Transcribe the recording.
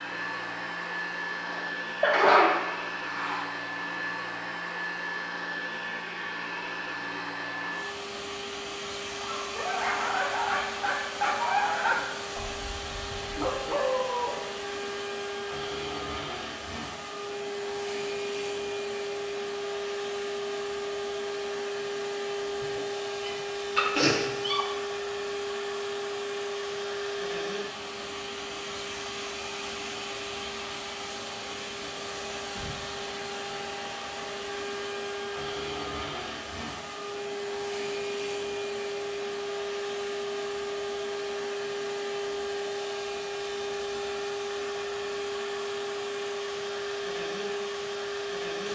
(no speech)